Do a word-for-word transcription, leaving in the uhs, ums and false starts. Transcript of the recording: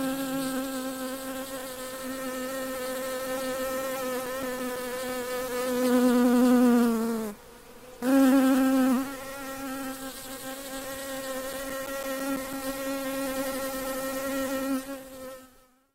(no speech)